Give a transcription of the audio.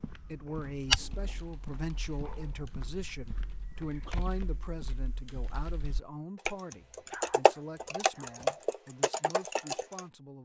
It were a special provincial interposition to incline the President to go out of his own party and select this man for this most responsible